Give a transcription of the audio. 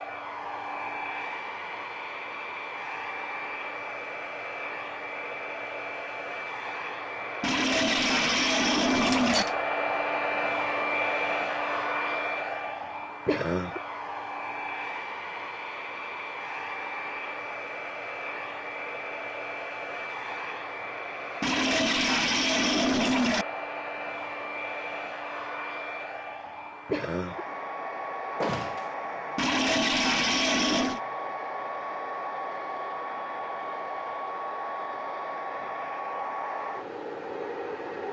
(no speech)